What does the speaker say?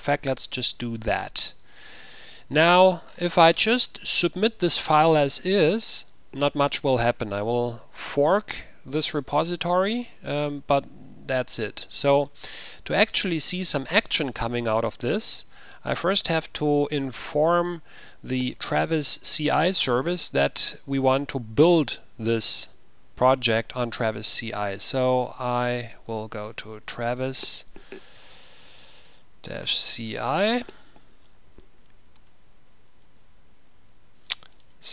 fact, let's just do that. Now, if I just submit this file as is, not much will happen. I will fork this repository, but that's it. So to actually see some action coming out of this, I first have to inform the Travis CI service that we want to build this project on Travis CI. So I will go to Travis-CI,